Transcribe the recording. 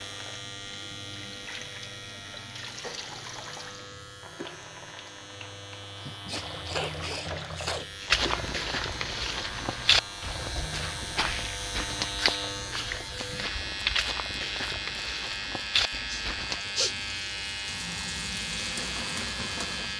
(no speech)